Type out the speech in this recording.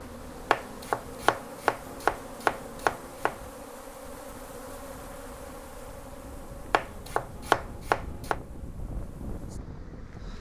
(no speech)